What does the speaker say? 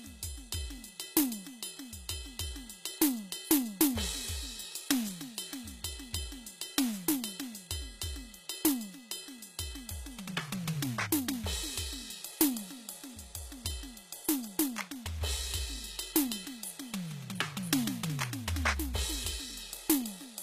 (no speech)